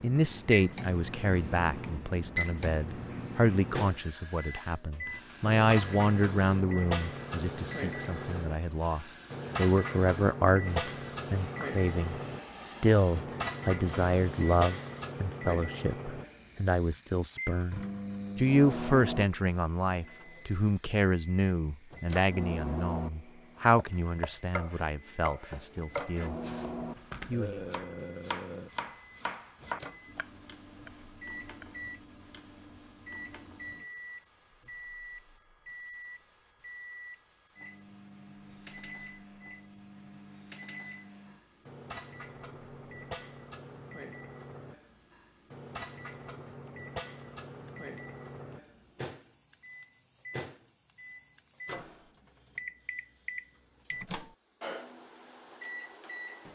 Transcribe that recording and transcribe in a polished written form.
In this state, I was carried back and placed on a bed, hardly conscious of what had happened. My eyes wandered round the room as if to seek something that I had lost. They were forever ardent and craving. Still, I desired love and fellowship, and I was still spurned. To you first entering on life, to whom care is new and agony unknown, how can you understand what I have felt and still feel? You